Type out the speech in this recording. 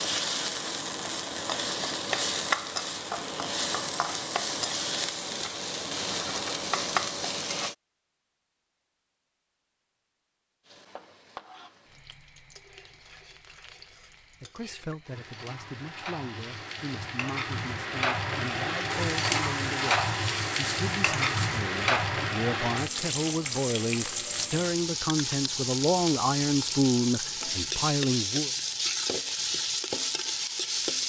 If Chris felt that if it lasted much longer, he must mark his moustache and wag all the mind away. He stood beside the stove, whereupon a kettle was boiling, stirring the contents with a long iron spoon and piling wood.